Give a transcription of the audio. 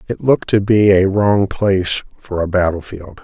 It looked to be a wrong place for a battlefield.